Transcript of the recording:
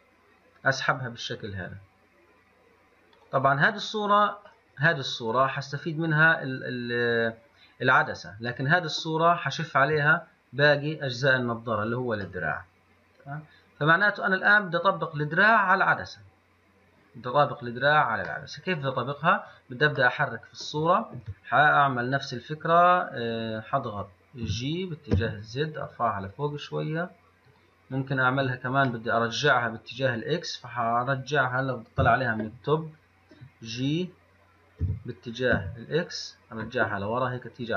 أسحبها بالشكل هذا. طبعا هذه الصورة حستفيد منها العدسة، لكن هذه الصورة حشف عليها باقي أجزاء النظارة اللي هو الدراع. فمعناته أنا الآن بدي أطبق الدراع على العدسة. كيف بدي أطبقها؟ بدي أبدأ أحرك في الصورة، حأعمل نفس الفكرة، حضغط جي باتجاه الزد، أرفعها لفوق شوية. ممكن أعملها كمان بدي أرجعها باتجاه الإكس، فحرجعها لو بطلع عليها من التوب، جي باتجاه الإكس أرجعها لورا هيك تيجي